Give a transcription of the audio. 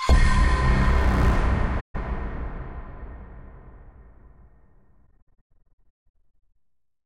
(no speech)